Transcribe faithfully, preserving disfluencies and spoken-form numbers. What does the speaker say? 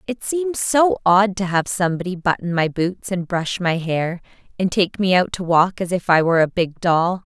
It seemed so odd to have somebody button my boots and brush my hair and take me out to walk as if I were a big doll.